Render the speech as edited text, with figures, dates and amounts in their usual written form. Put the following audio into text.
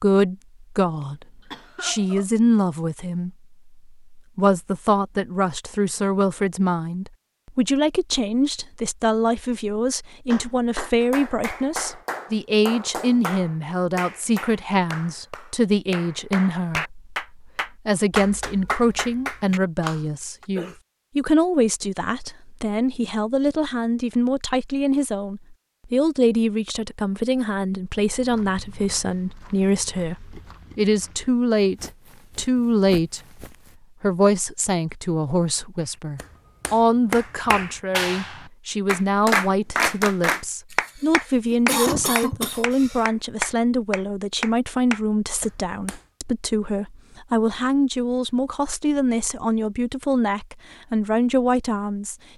Good God, she is in love with him, was the thought that rushed through Sir Wilfrid's mind. Would you like it changed, this dull life of yours, into one of fairy brightness? The age in him held out secret hands to the age in her, as against encroaching and rebellious youth. You can always do that. Then he held the little hand even more tightly in his own. The old lady reached out a comforting hand and placed it on that of his son, nearest her. It is too late, too late. Her voice sank to a hoarse whisper. On the contrary, she was now white to the lips. Lord Vivian drew aside the fallen branch of a slender willow that she might find room to sit down, whispered to her, I will hang jewels more costly than this on your beautiful neck and round your white arms.